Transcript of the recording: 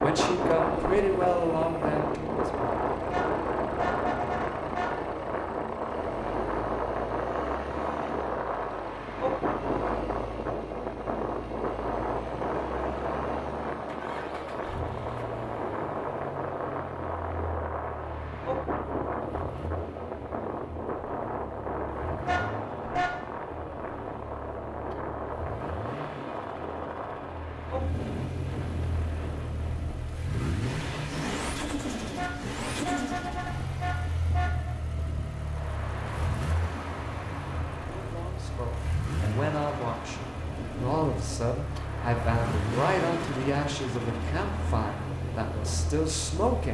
When she got really well along, then it was fine. And when I watched, all of a sudden, I bounded right onto the ashes of a campfire that was still smoking.